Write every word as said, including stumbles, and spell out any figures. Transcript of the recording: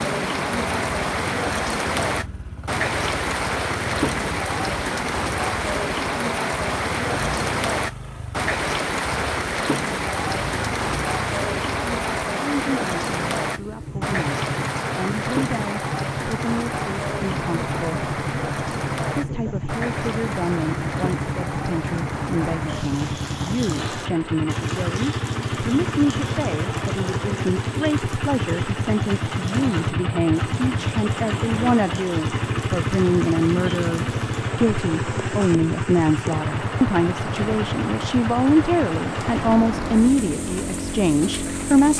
This type of hair-trigger gunman once sixth century in Viking you, gentlemen of the guild, permit me to say that it would give me great pleasure to sentence you to be hanged, each and every one of you, for bringing in a murderer guilty only of manslaughter. Some kind of situation which she voluntarily and almost immediately exchanged for masturbation.